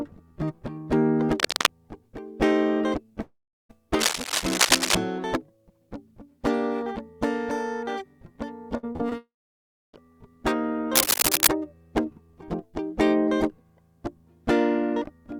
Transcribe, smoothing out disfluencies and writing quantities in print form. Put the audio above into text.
(no speech)